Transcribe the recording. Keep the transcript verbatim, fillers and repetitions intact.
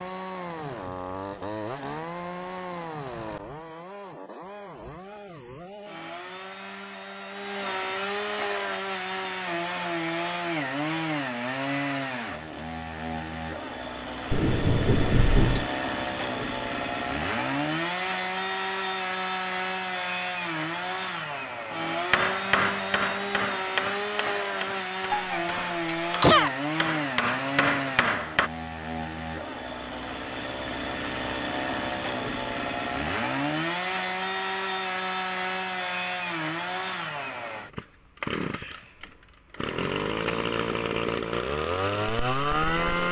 (no speech)